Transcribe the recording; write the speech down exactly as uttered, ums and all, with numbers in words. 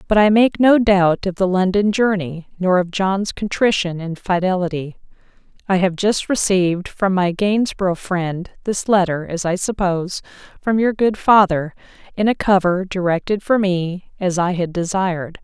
But I make no doubt of the London journey, nor of John's contrition and fidelity. I have just received from my Gainsborough friend this letter, as I suppose, from your good father, in a cover directed for me, as I had desired.